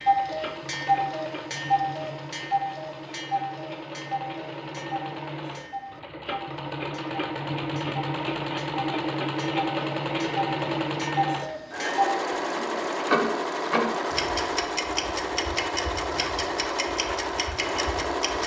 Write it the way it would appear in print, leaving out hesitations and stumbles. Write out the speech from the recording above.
(no speech)